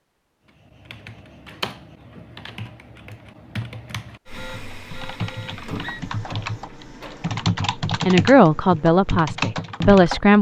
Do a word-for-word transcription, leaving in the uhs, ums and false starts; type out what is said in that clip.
And a girl called Bella Poste. Bella scrambled